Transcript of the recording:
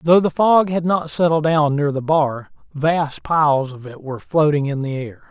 Though the fog had not settled down near the bar, vast piles of it were floating in the air.